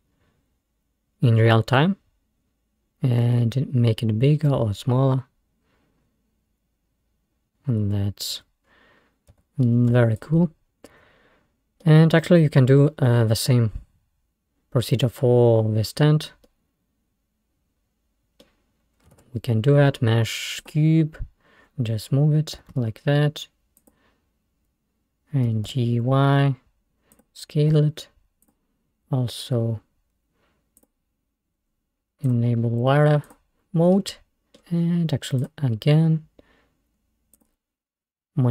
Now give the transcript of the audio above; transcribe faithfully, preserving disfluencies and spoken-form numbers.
in real time and make it bigger or smaller. And that's very cool. And actually you can do uh, the same procedure for the stand. We can do that, mesh cube, just move it like that, and G Y, scale it, also enable wire mode, and actually again